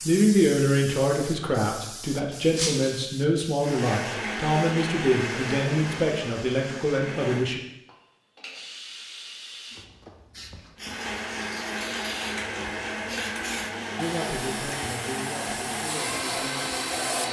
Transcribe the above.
Leaving the owner in charge of his craft, to that gentleman's no small delight, Tom and Mr. Diggs began an inspection of the electrical and other machines.